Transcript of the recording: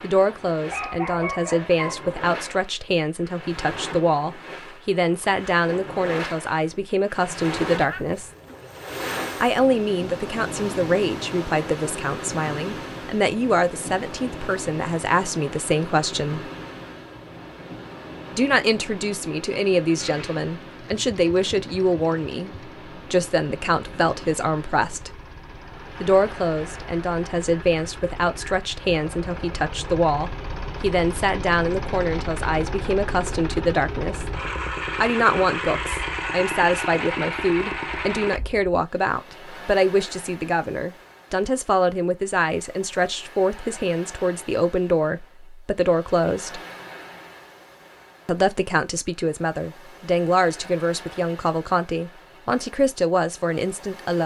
The door closed, and Dantes advanced with outstretched hands until he touched the wall. He then sat down in the corner until his eyes became accustomed to the darkness. "I only mean that the Count seems the rage," replied the Viscount, smiling, "and that you are the 17th person that has asked me the same question." "Do not introduce me to any of these gentlemen, and should they wish it, you will warn me." Just then the Count felt his arm pressed. The door closed, and Dantes advanced with outstretched hands until he touched the wall. He then sat down in the corner until his eyes became accustomed to the darkness. "I do not want books. I am satisfied with my food, and do not care to walk about. But I wish to see the governor." Dantes followed him with his eyes and stretched forth his hands towards the open door, but the door closed. He had left the Count to speak to his mother, Danglars to converse with young Cavalcanti. Monte Cristo was for an instant alone.